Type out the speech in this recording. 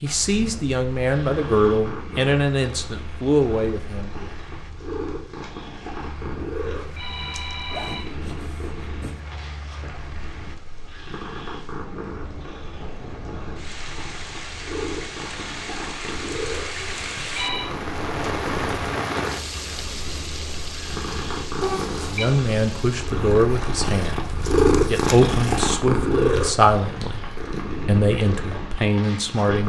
He seized the young man by the girdle and in an instant flew away with him. The young man pushed the door with his hand. It opened swiftly and silently, and they entered, pain and smarting